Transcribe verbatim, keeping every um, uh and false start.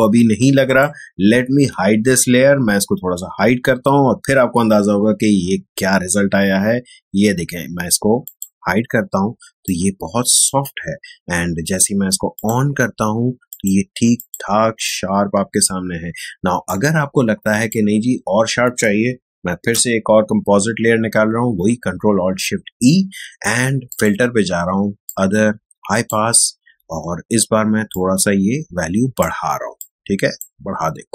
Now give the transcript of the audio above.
अभी नहीं लग रहा। Let me hide this layer, मैं इसको थोड़ा सा हाइड करता हूं और फिर आपको अंदाजा होगा कि ये क्या रिजल्ट आया है। ये देखें, मैं इसको हाइड करता हूं तो ये बहुत सॉफ्ट है, एंड जैसे मैं इसको ऑन करता हूं ये ठीक ठाक शार्प आपके सामने है। नाउ अगर आपको लगता है कि नहीं जी और शार्प चाहिए, मैं फिर से एक और कंपोजिट लेयर निकाल रहा हूँ, वही control alt shift E and filter पे जा रहा हूँ, अदर हाई पास, और इस बार मैं थोड़ा सा ये वैल्यू बढ़ा रहा हूँ। ठीक है, बढ़ा दे।